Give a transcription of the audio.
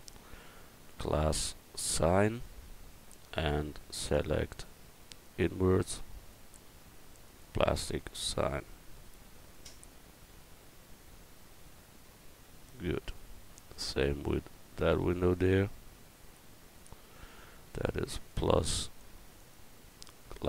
class sign and select invert plastic sign. Good. Same with that window there. That is plus